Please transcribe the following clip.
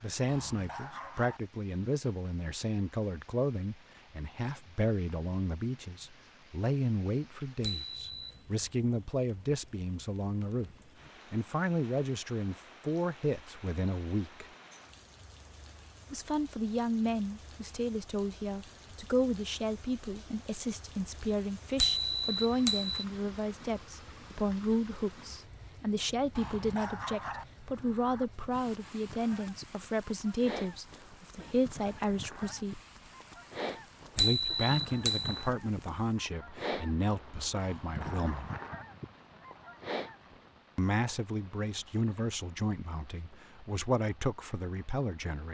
The sand snipers, practically invisible in their sand-colored clothing and half buried along the beaches, lay in wait for days, risking the play of disc beams along the route, and finally registering 4 hits within a week. It was fun for the young men, whose tale is told here, to go with the shell people and assist in spearing fish or drawing them from the river's depths upon rude hooks. And the shell people did not object, but were rather proud of the attendance of representatives of the hillside aristocracy. I leaped back into the compartment of the Han ship and knelt beside my Wilma. A massively braced universal joint mounting was what I took for the repeller generator.